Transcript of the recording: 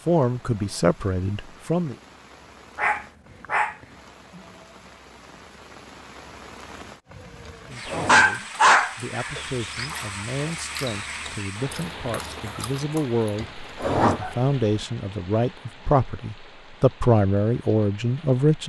form could be separated from the application of man's strength to the different parts of the visible world is the foundation of the right of property, the primary origin of riches.